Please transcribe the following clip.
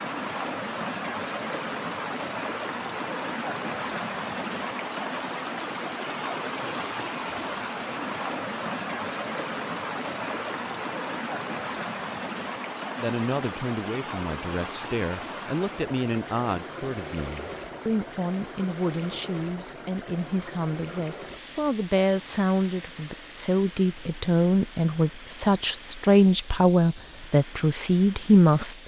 Then another turned away from my direct stare and looked at me in an odd, furtive manner. Going on in wooden shoes and in his humble dress, Father Bear sounded with so deep a tone and with such strange power that proceed he must